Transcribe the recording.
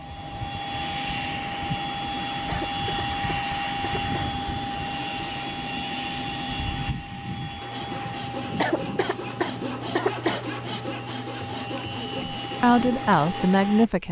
Crowded out the Magnificent.